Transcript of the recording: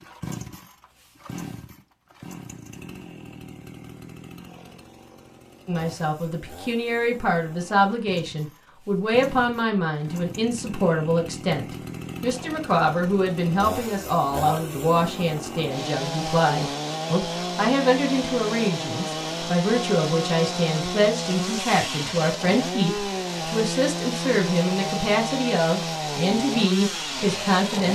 myself of the pecuniary part of this obligation would weigh upon my mind to an insupportable extent. Mr. Micawber, who had been helping us all out of the wash-hand stand jug, replied, I have entered into arrangements, by virtue of which I stand pledged and contracted to our friend Heath to assist and serve him in the capacity of, and to be, his confidential